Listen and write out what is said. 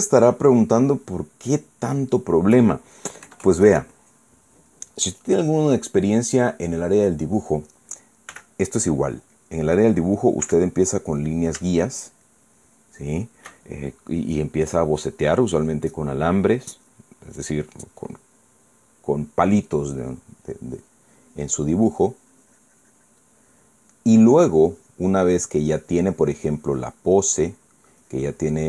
Estará preguntando por qué tanto problema. Pues vea, si usted tiene alguna experiencia en el área del dibujo, esto es igual. En el área del dibujo usted empieza con líneas guías, ¿sí? Y empieza a bocetear usualmente con alambres, es decir, con palitos en su dibujo. Y luego, una vez que ya tiene, por ejemplo, la pose, que ya tiene